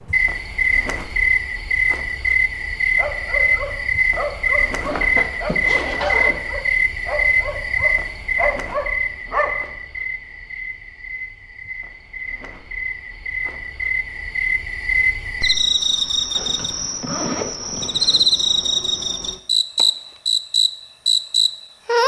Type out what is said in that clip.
(no speech)